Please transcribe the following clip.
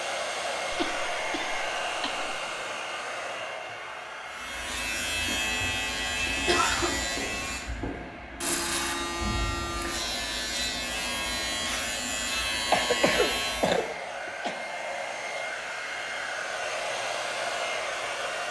(no speech)